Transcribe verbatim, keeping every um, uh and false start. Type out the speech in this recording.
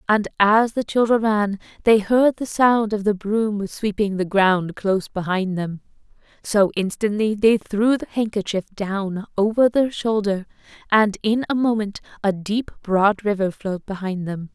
And as the children ran, they heard the sound of the broom sweeping the ground close behind them. So instantly they threw the handkerchief down over their shoulder, and in a moment a deep, broad river flowed behind them.